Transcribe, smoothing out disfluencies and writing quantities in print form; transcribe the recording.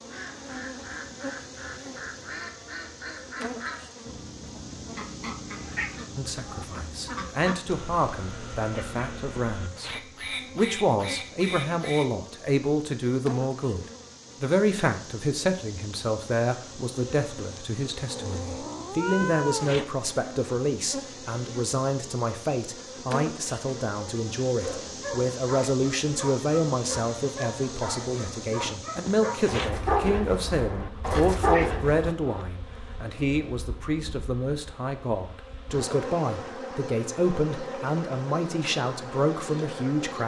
and sacrifice, and to hearken than the fat of rams. Which was Abraham or Lot able to do the more good? The very fact of his settling himself there was the death-blow to his testimony. Feeling there was no prospect of release, and resigned to my fate, I settled down to endure it, with a resolution to avail myself of every possible mitigation. And Melchizedek, king of Salem, brought forth bread and wine, and he was the priest of the Most High God. It was goodbye. The gate opened, and a mighty shout broke from the huge crowd.